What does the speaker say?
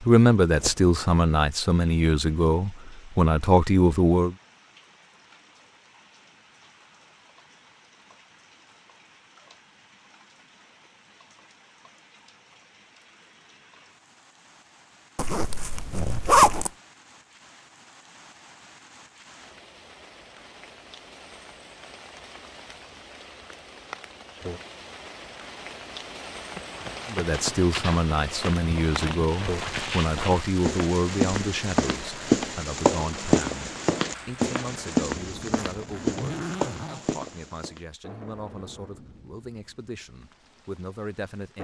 Remember that still summer night so many years ago, when I talked to you of the world? But that still summer night so many years ago, when I talked to you of the world beyond the shadows and of the gaunt pan. 18 months ago, he was feeling rather overworked. Pardon me at my suggestion, he went off on a sort of roving expedition with no very definite end.